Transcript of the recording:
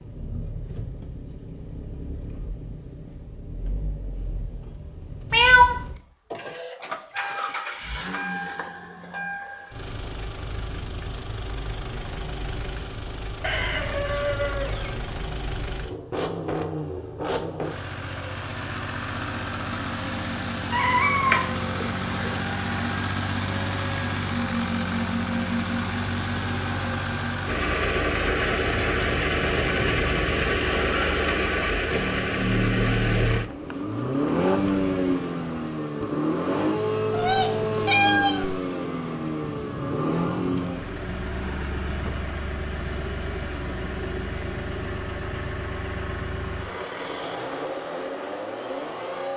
Meow.